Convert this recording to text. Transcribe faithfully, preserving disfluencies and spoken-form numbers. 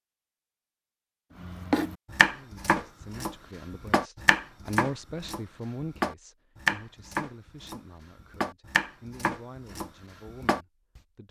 symmetrically on the breast, and more especially from one case in which a single efficient mama occurred in the inguinal region of a woman.